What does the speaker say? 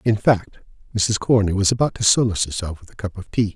In fact, Mrs. Corney was about to solace herself with a cup of tea